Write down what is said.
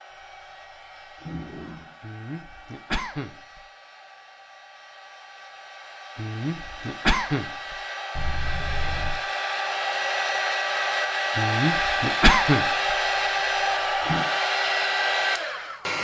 (no speech)